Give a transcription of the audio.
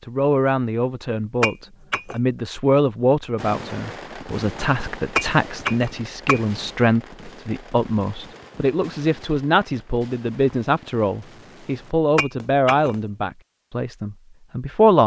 To row around the overturned boat, amid the swirl of water about her, was a task that taxed Nettie's skill and strength to the utmost. But it looks as if 'twas Natty's pull did the business after all. He's pulled over to Bear Island and back, placed them, and before long